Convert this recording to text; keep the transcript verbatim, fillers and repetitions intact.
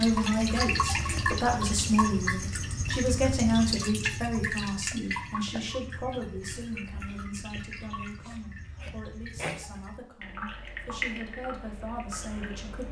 over high gates, but that was a small room. She was getting out of reach very fast, and she should probably soon come within sight of Dunhill Common, or at least of some other common, for she had heard her father say that she couldn't